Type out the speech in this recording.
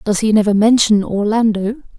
Does he never mention Orlando?